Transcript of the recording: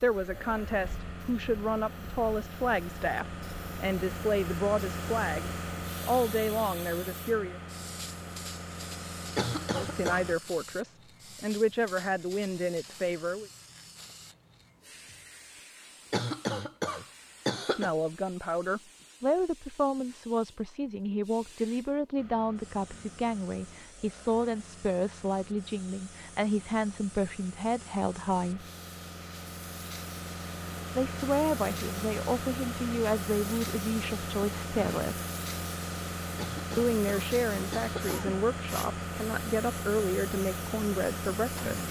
There was a contest who should run up the tallest flagstaff and display the broadest flag. All day long there was a furious in either fortress, and whichever had the wind in its favor. Smell of gunpowder. While the performance was proceeding, he walked deliberately down the carpeted gangway, his sword and spurs slightly jingling, and his handsome perfumed head held high. They swear by him, they offer him to you as they would a dish of choice steak. Doing their share in factories and workshops cannot get up earlier to make cornbread for breakfast.